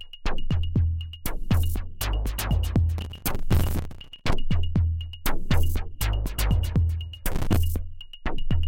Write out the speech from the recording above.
(no speech)